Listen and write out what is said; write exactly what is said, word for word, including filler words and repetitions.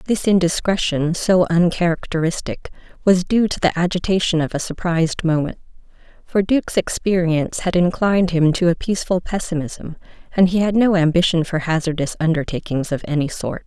This indiscretion, so uncharacteristic, was due to the agitation of a surprised moment. For Duke's experience had inclined him to a peaceful pessimism, and he had no ambition for hazardous undertakings of any sort.